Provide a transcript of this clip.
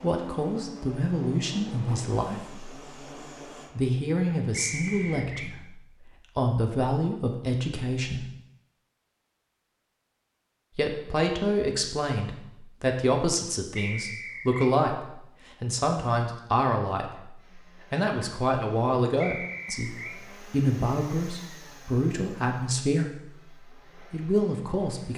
What caused the revolution in his life? The hearing of a single lecture on the value of education. Yet Plato explained that the opposites of things look alike and sometimes are alike, and that was quite a while ago. In a barbarous, brutal atmosphere, it will of course become